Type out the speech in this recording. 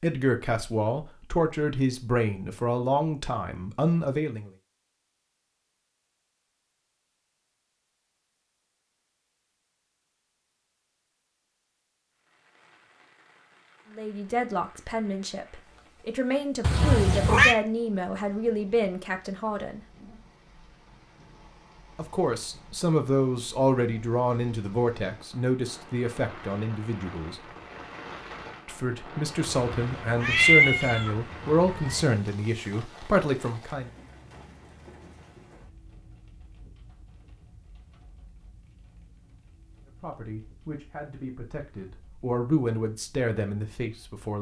Edgar Caswall tortured his brain for a long time, unavailingly. Lady Deadlock's penmanship. It remained to prove that the dead Nemo had really been Captain Hawdon. Of course, some of those already drawn into the vortex noticed the effect on individuals. Edward, Mr. Sultan, and Sir Nathaniel were all concerned in the issue, partly from kindness. Property which had to be protected, or ruin would stare them in the face before